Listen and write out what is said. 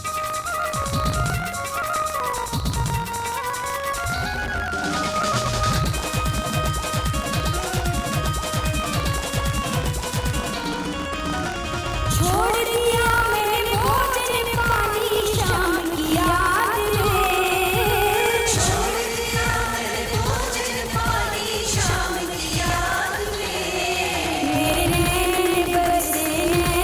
(no speech)